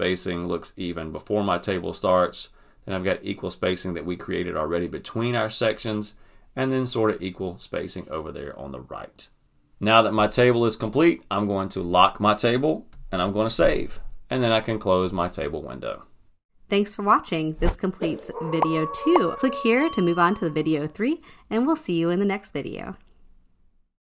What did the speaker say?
spacing looks even before my table starts. Then I've got equal spacing that we created already between our sections, and then sort of equal spacing over there on the right. Now that my table is complete, I'm going to lock my table and I'm going to save. And then I can close my table window. Thanks for watching. This completes video 2. Click here to move on to the video 3, and we'll see you in the next video.